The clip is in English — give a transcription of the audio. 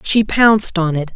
She pounced on it,